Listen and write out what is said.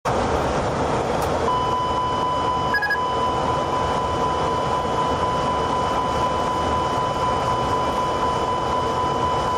(no speech)